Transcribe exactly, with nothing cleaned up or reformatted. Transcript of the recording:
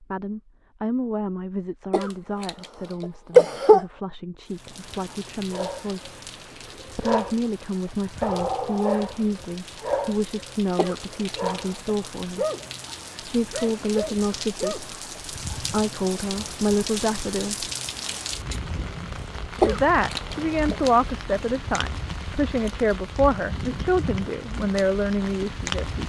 "Madam, I am aware my visits are undesired," said Ormiston, with a flushing cheek and a slightly tremulous voice, "but I have merely come with my friend, Sir Warren Kingsley, who wishes to know what the future has in store for him. She is called the Little Narcissus. I called her my Little Daffodil." With that, she began to walk a step at a time, pushing a chair before her, as children do when they are learning the use of their feet.